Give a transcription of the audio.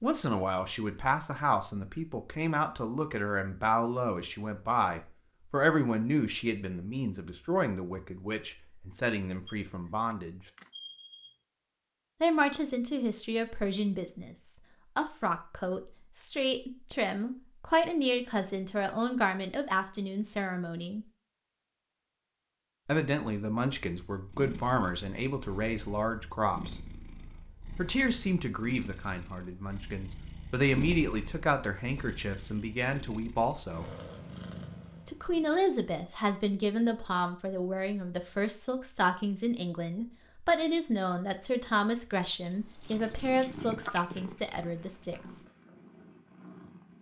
Once in a while she would pass the house, and the people came out to look at her and bow low as she went by, for everyone knew she had been the means of destroying the wicked witch and setting them free from bondage. There marches into history a Persian business, a frock coat, straight, trim, quite a near cousin to our own garment of afternoon ceremony. Evidently the Munchkins were good farmers and able to raise large crops. Her tears seemed to grieve the kind-hearted Munchkins, but they immediately took out their handkerchiefs and began to weep also. To Queen Elizabeth has been given the palm for the wearing of the first silk stockings in England, but it is known that Sir Thomas Gresham gave a pair of silk stockings to Edward VI.